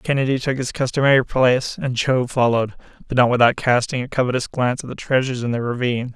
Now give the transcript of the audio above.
Kennedy took his customary place, and Jove followed, but not without casting a covetous glance at the treasures in the ravine.